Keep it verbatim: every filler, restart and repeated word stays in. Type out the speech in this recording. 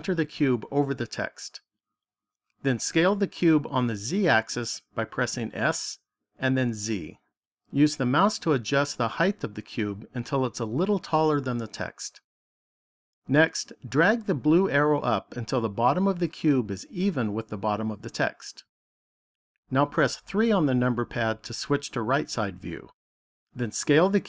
center the cube over the text. Then scale the cube on the Z-axis by pressing S and then Z. Use the mouse to adjust the height of the cube until it's a little taller than the text. Next, drag the blue arrow up until the bottom of the cube is even with the bottom of the text. Now press three on the number pad to switch to right side view. Then scale the